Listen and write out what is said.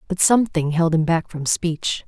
but something held him back from speech.